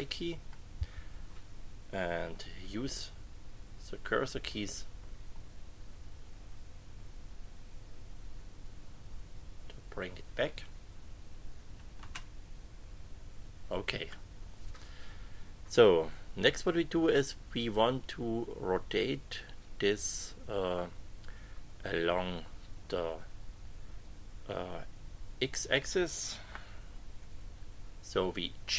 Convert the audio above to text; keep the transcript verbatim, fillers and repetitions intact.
key and use the cursor keys to bring it back. Okay. So next what we do is we want to rotate this uh, along the uh, x-axis. So we